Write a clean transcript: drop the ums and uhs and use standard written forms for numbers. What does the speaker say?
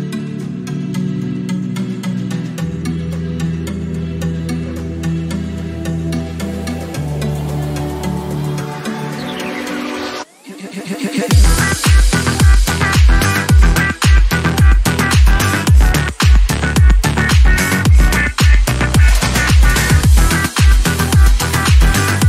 (no speech)